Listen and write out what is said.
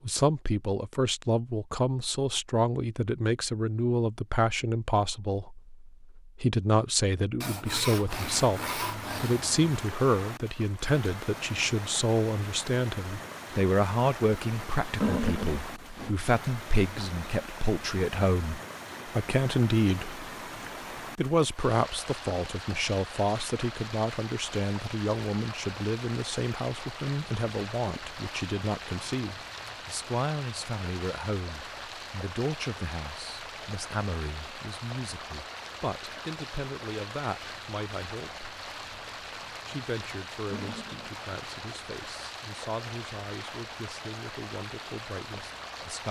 With some people, a first love will come so strongly that it makes a renewal of the passion impossible. He did not say that it would be so with himself, but it seemed to her that he intended that she should so understand him. They were a hard-working, practical people, who fattened pigs and kept poultry at home. I can't indeed. It was perhaps the fault of Michel Foss that he could not understand that a young woman should live in the same house with him and have a want which she did not conceive. The squire and his family were at home, and the daughter of the house, Miss Amory, was musical. But, independently of that, might I hope? She ventured for an instant to glance at his face, and saw that his eyes were glistening with a wonderful brightness.